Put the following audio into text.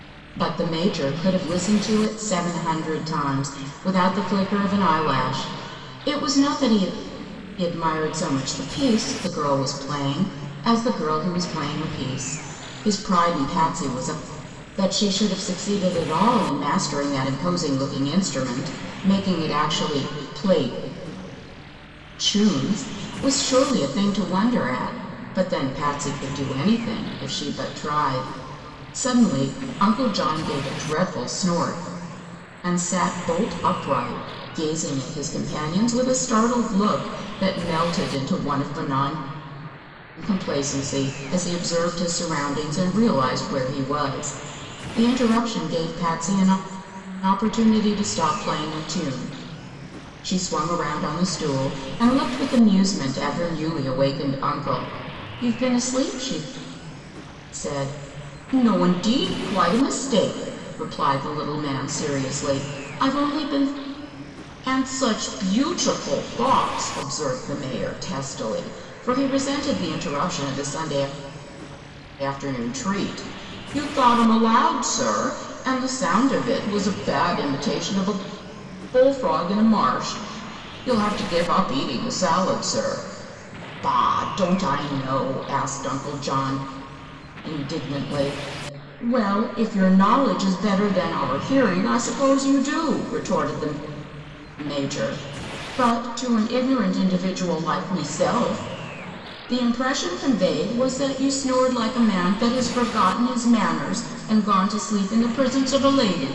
But the Major could have listened to it 700 times without the flicker of an eyelash. It was not that he admired so much the piece the girl was playing as the girl who was playing the piece. His pride in Patsy was that she should have succeeded at all in mastering that imposing-looking instrument, making it actually play tunes, was surely a thing to wonder at. But then Patsy could do anything if she but tried. Suddenly, Uncle John gave a dreadful snort and sat bolt upright, gazing at his companions with a startled look that melted into one of benign complacency as he observed his surroundings and realized where he was. The interruption gave Patsy an opportunity to stop playing the tune. She swung around on the stool and looked with amusement at her newly awakened uncle. "You've been asleep," she said. "No, indeed, quite a mistake," replied the little man seriously. "I've only been..." "And such beautiful thoughts," observed the mayor testily, for he resented the interruption of his Sunday afternoon treat. "You thought 'em aloud, sir, and the sound of it was a bad imitation of a bullfrog in a marsh. You'll have to give up eating the salad, sir." "Bah, don't I know?" asked Uncle John indignantly. "Well, if your knowledge is better than our hearing, I suppose you do," retorted the Major. "But to an ignorant individual like myself, the impression conveyed was that you snored like a man that has forgotten his manners and gone to sleep in the presence of a lady."